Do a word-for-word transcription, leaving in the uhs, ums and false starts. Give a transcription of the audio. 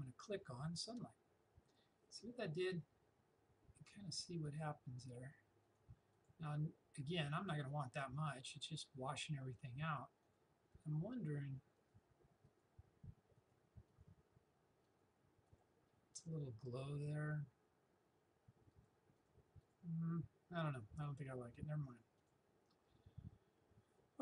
I'm going to click on sunlight. See what that did? And kind of see what happens there. Now, again, I'm not going to want that much. It's just washing everything out. I'm wondering, it's a little glow there. Mm, I don't know. I don't think I like it. Never mind.